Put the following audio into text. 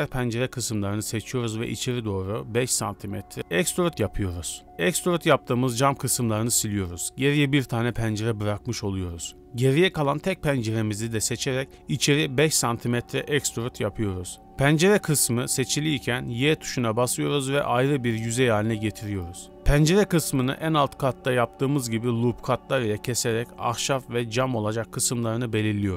pencere kısımlarını seçiyoruz ve içeri doğru 5 cm extrude yapıyoruz. Extrude yaptığımız cam kısımlarını siliyoruz. Geriye bir tane pencere bırakmış oluyoruz. Geriye kalan tek penceremizi de seçerek içeri 5 cm extrude yapıyoruz. Pencere kısmı seçiliyken Y tuşuna basıyoruz ve ayrı bir yüzey haline getiriyoruz. Pencere kısmını en alt katta yaptığımız gibi loop katlar ile keserek ahşap ve cam olacak kısımlarını belirliyoruz.